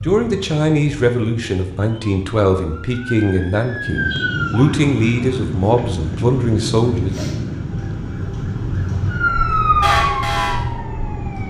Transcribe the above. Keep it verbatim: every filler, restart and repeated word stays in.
During the Chinese Revolution of nineteen twelve in Peking and Nanking, looting leaders of mobs and plundering soldiers,